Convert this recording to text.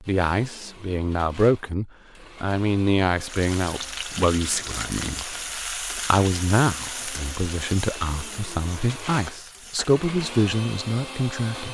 The ice being now broken, I mean the ice being now, well, you see what I mean. I was now in a position to offer some of his ice. The scope of his vision was not contracted.